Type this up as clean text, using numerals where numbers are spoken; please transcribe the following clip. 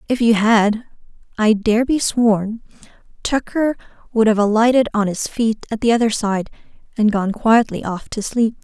If you had, I dare be sworn, Tucker would have alighted on his feet at the other side and gone quietly off to sleep.